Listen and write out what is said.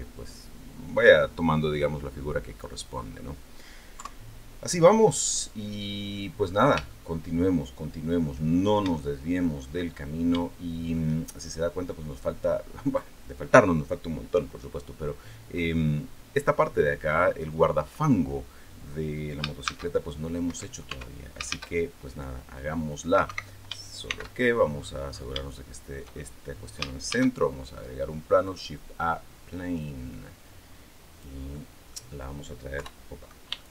pues vaya tomando, digamos, la figura que corresponde, ¿no? Así vamos, y pues nada, continuemos, no nos desviemos del camino. Y si se da cuenta, pues nos falta, bueno, de faltarnos nos falta un montón, por supuesto, pero esta parte de acá, el guardafango de la motocicleta, pues no la hemos hecho todavía, así que pues nada, hagámosla. Solo que vamos a asegurarnos de que esté esta cuestión en el centro. Vamos a agregar un plano, Shift A, Plane, y la vamos a traer